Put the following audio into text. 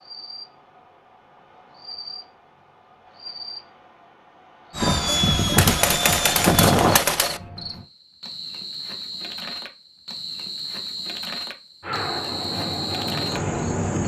(no speech)